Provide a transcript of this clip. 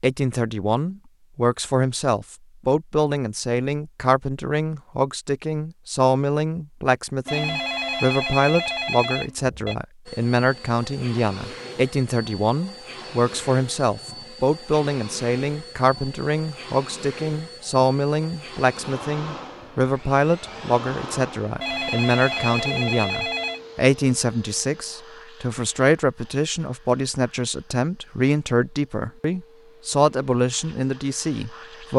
1831, works for himself, boat building and sailing, carpentering, hog sticking, sawmilling, blacksmithing, river pilot, logger, etc. in Menard County, Indiana. 1831, works for himself, boat building and sailing, carpentering, hog sticking, sawmilling, blacksmithing, river pilot, logger, etc. in Menard County, Indiana. 1876, to frustrate repetition of body snatchers' attempt, reinterred deeper. Sought abolition in the D.C.